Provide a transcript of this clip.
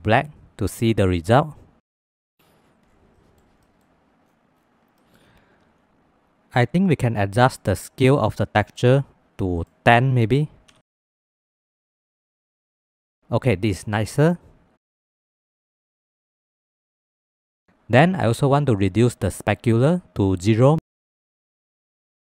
black to see the result. I think we can adjust the scale of the texture to 10 maybe. Okay, this is nicer. Then I also want to reduce the specular to 0.